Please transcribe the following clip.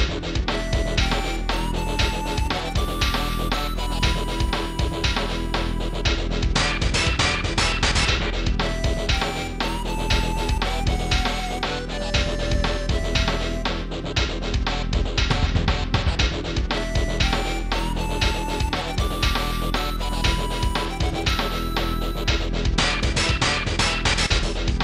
(no speech)